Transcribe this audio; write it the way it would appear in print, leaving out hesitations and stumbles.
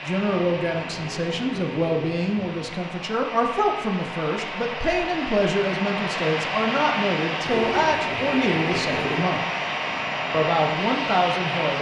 General organic sensations of well-being or discomfiture are felt from the first, but pain and pleasure as mental states are not noted till at or near the second month. For about 1,000 however,